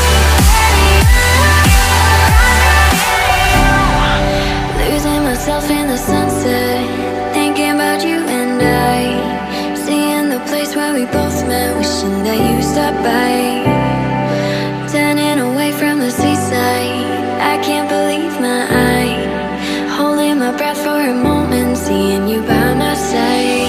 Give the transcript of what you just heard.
Losing myself in the sunset, thinking about you and I, seeing the place where we both met, wishing that you stopped by. Turning away from the seaside, I can't believe my eyes, holding my breath for a moment, seeing you by my side.